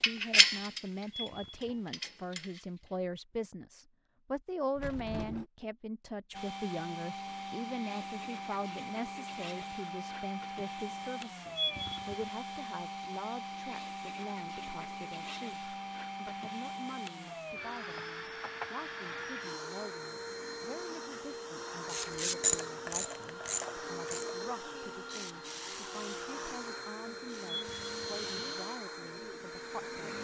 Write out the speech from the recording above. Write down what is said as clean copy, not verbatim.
he had not the mental attainments for his employer's business. But the older man kept in touch with the younger, even after he found it necessary to dispense with his services. They would have to have large tracts of land to pasture their sheep, but had not money enough to buy them. Life in Sydney and Melbourne, very little different from that in Liverpool and Glasgow, and I was rushed to the thing to find 2 pairs of arms and legs waving wildly from the hot